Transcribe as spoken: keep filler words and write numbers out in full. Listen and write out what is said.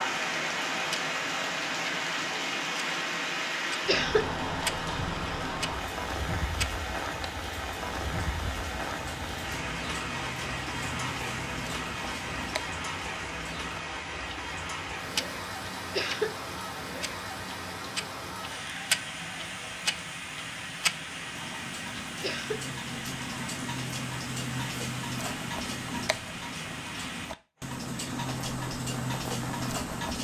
(no speech)